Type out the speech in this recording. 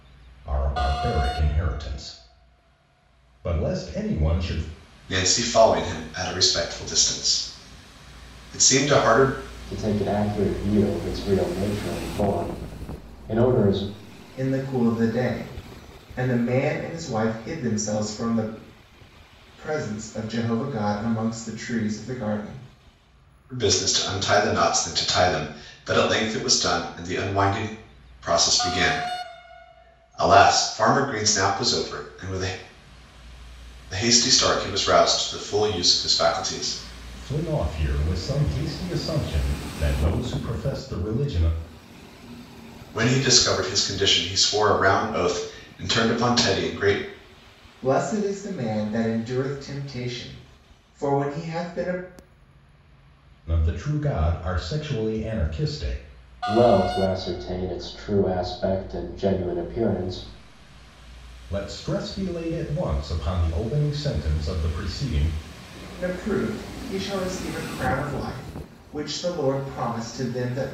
our barbaric inheritance. But lest anyone should... Nancy following him at a respectful distance. It seemed to Harder to take an accurate view of its real nature and form. In odors in the cool of the day, and the man and his wife hid themselves from the presence of Jehovah God amongst the trees of the garden. Her business to untie the knots than to tie them, but at length it was done, and the unwinding process began. Alas, Farmer Green's nap was over, and with a hasty start he was roused to the full use of his faculties. Fling off here with some hasty assumption that those who profess the religion of... When he discovered his condition, he swore a round oath and turned upon Teddy in great... Blessed is the man that endureth temptation, for when he hath been of the true God are sexually anarchistic. Well, to ascertain its true aspect and genuine appearance, let stress be laid at once upon the opening sentence of the preceding. And approved, he shall receive a crown of life, which the Lord promised to them that